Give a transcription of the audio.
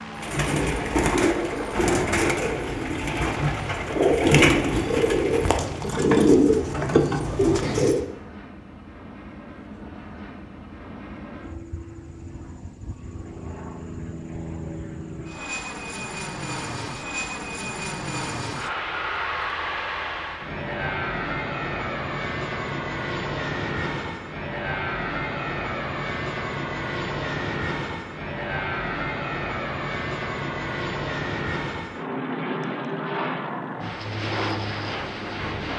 (no speech)